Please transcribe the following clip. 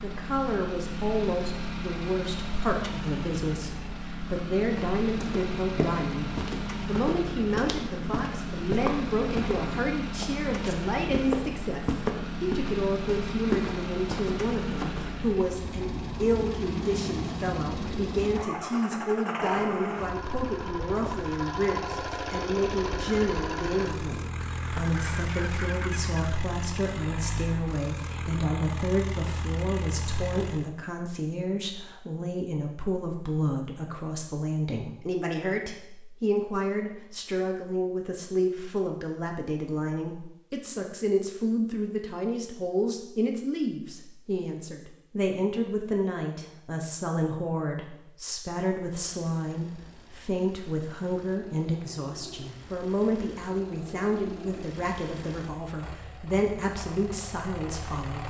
The collar was almost the worst part of the business, but there Diamond could help Diamond. The moment he mounted the fox, the men broke into a hearty cheer of delight at his success. He took it all good-humouredly until one of them, who was an ill-conditioned fellow, began to tease old Diamond by poking him roughly in the ribs and making general game of him. On the second floor we saw plaster on the stairway, and on the third the floor was torn and the concierge lay in a pool of blood across the landing. "Anybody hurt?" he inquired, struggling with a sleeve full of dilapidated lining. "It sucks in its food through the tiniest holes in its leaves," he answered. They entered with the night, a sullen horde, spattered with slime, faint with hunger and exhaustion. For a moment the alley resounded with the racket of the revolver, then absolute silence followed.